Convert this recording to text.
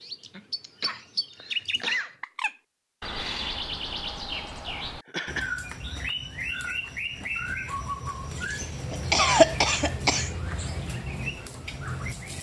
(no speech)